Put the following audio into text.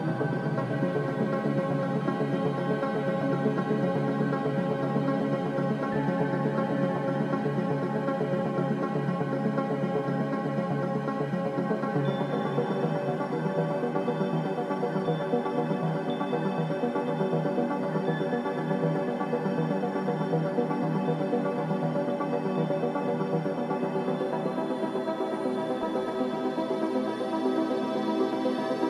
(no speech)